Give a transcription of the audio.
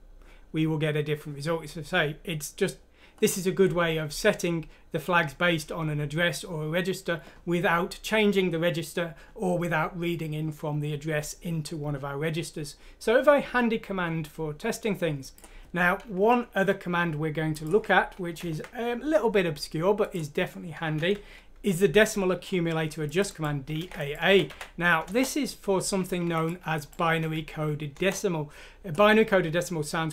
we will get a different result. So say it's just, this is a good way of setting the flags based on an address or a register without changing the register or without reading in from the address into one of our registers. So a very handy command for testing things. Now, one other command we're going to look at, which is a little bit obscure but is definitely handy, is the decimal accumulator adjust command, DAA. Now, this is for something known as binary coded decimal. A binary coded decimal sounds